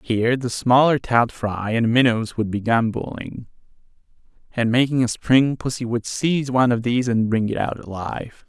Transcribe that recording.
Here, the smaller trout fry and minnows would be gamboling. And making a spring, Pussy would seize one of these and bring it out alive.